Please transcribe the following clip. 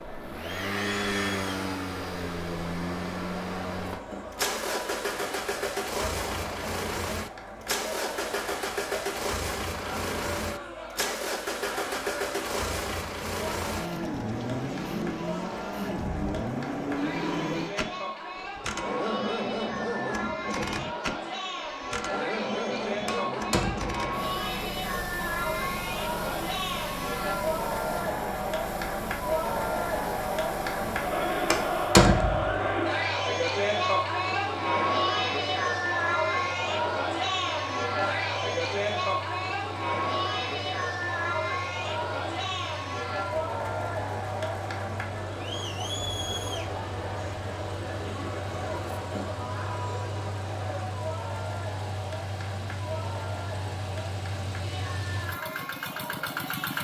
(no speech)